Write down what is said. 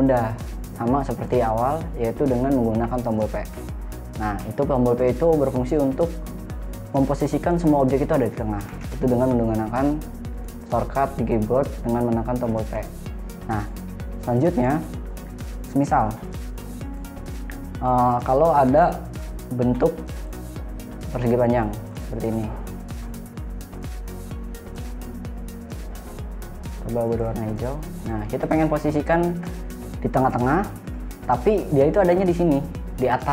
Udah sama seperti awal, yaitu dengan menggunakan tombol P. Nah, itu tombol P itu berfungsi untuk memposisikan semua objek itu ada di tengah. Itu dengan menggunakan shortcut di keyboard dengan menekan tombol P. Nah, selanjutnya, misal kalau ada bentuk persegi panjang seperti ini, coba berwarna hijau. Nah, kita pengen posisikan di tengah-tengah, tapi dia itu adanya di sini, di atas.